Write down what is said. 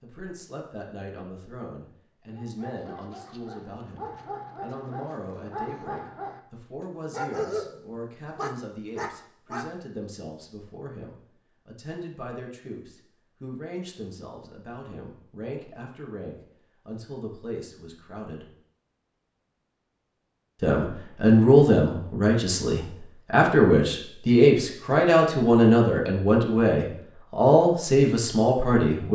The prince slept that night on the throne, and his men on the stools about him. And on the morrow at daybreak, the 4 Wazirs, or captains of the apes, presented themselves before him, attended by their troops, who ranged themselves about him, rank after rank, until the place was crowded. Them and rule them righteously. After which the apes cried out to one another and went away, all save a small party